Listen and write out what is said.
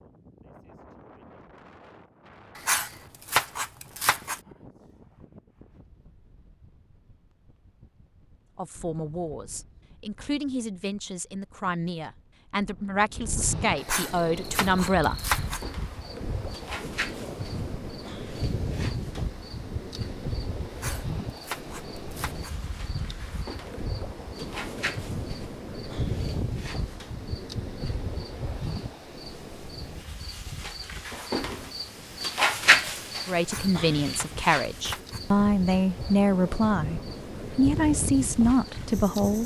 Of former wars, including his adventures in the Crimea and the miraculous escape he owed to an umbrella. Greater convenience of carriage. They ne'er reply, and yet I cease not to behold